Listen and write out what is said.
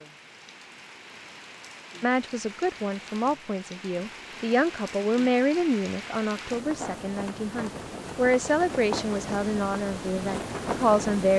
Match was a good one from all points of view. The young couple were married in Munich on October 2, 1900, where a celebration was held in honor of the event. Calls on various